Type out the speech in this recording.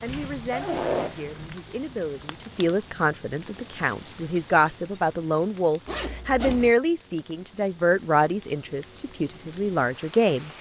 and he resented sincerely his inability to feel as confident that the Count, with his gossip about the lone wolf, had been merely seeking to divert Roddy's interest to putatively larger game.